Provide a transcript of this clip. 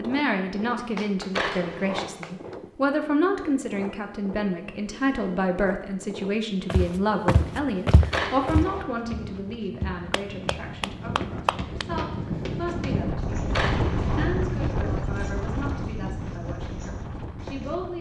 But Mary did not give in to it very graciously. Whether from not considering Captain Benwick entitled by birth and situation to be in love with an Elliot, or from not wanting to believe Anne a greater attraction to Uppercross herself, must be left to be. Anne's good will, however, was not to be lessened by watching her. She boldly